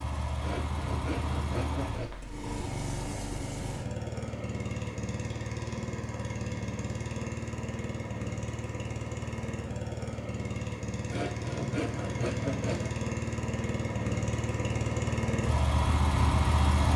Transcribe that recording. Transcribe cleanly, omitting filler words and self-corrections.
(no speech)